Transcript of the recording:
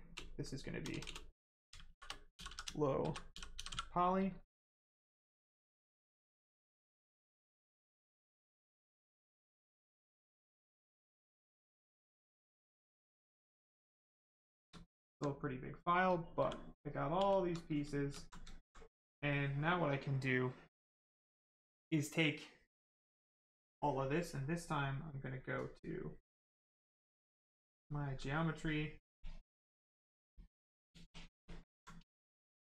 this is going to be low poly. Still a pretty big file, but pick out all these pieces. And now what I can do is take all of this, and this time I'm going to go to my geometry,